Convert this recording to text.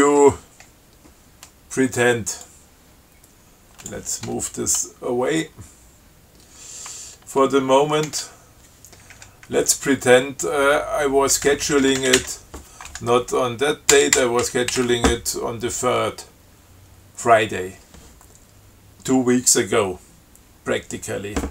You pretend. Let's move this away for the moment. Let's pretend I was scheduling it not on that date, I was scheduling it on the 3rd Friday, 2 weeks ago, practically.